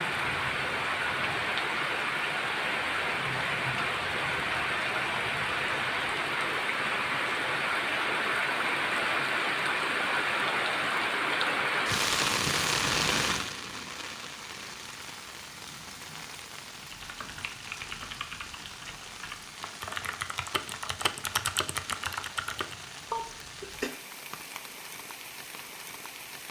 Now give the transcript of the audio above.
(no speech)